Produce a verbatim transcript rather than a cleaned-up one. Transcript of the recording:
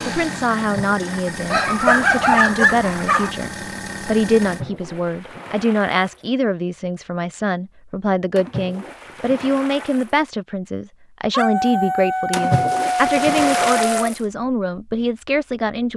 The prince saw how naughty he had been and promised to try and do better in the future. But he did not keep his word. "I do not ask either of these things for my son," replied the good king, "but if you will make him the best of princes, I shall indeed be grateful to you." After giving this order, he went to his own room, but he had scarcely got into